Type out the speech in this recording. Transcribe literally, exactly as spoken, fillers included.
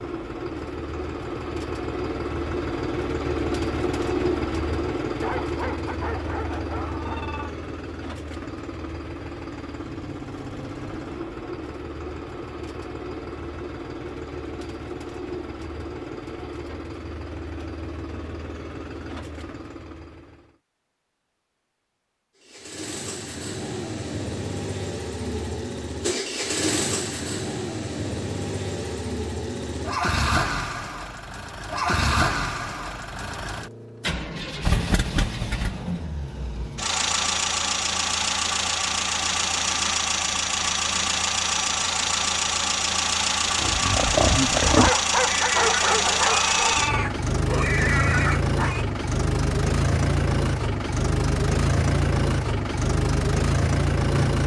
(no speech)